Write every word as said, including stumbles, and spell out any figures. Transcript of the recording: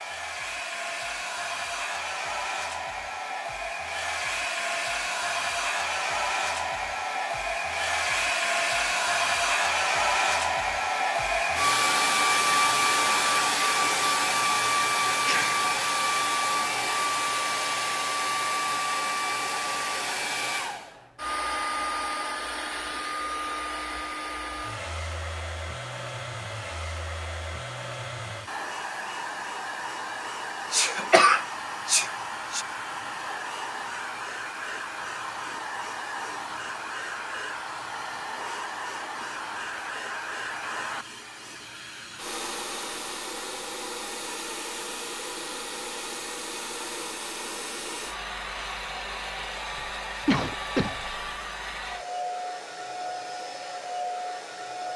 (no speech)